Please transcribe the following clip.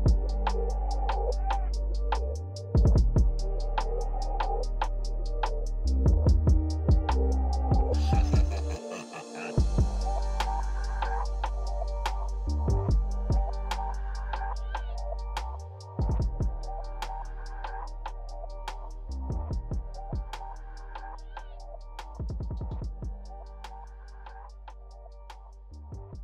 (no speech)